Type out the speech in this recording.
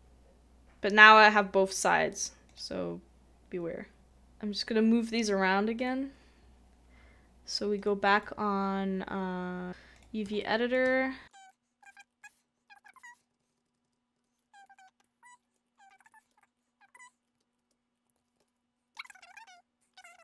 But now I have both sides, so beware. I'm just gonna move these around again. So we go back on UV editor.